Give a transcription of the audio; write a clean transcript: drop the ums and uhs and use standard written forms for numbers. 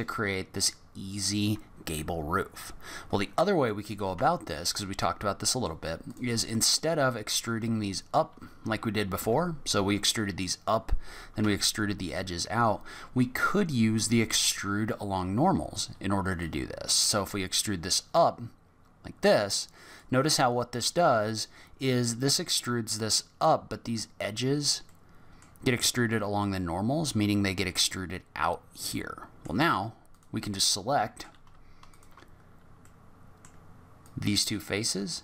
to create this easy gable roof. Well, the other way we could go about this, because we talked about this a little bit, is instead of extruding these up like we did before, so we extruded these up, then we extruded the edges out, we could use the extrude along normals in order to do this. So if we extrude this up like this, notice how what this does is this extrudes this up, but these edges get extruded along the normals, meaning they get extruded out here. Well, now we can just select these two faces